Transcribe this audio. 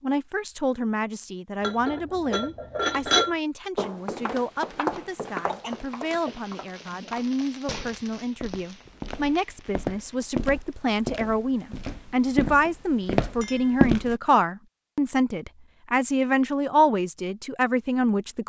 When I first told Her Majesty that I wanted a balloon, I said my intention was to go up into the sky and prevail upon the air god by means of a personal interview. My next business was to break the plan to Arowhena, and to devise the means for getting her into the car. He consented, as he eventually always did, to everything on which the